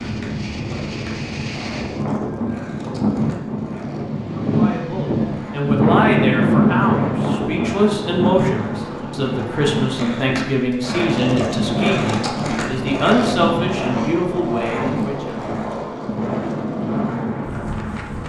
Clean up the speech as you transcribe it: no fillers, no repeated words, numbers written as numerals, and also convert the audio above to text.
And would lie there for hours, speechless and motionless. Of the Christmas and Thanksgiving season in Tuskegee is the unselfish and beautiful way in which